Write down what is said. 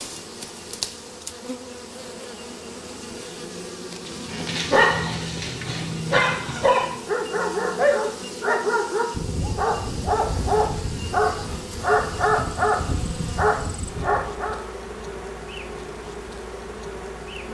(no speech)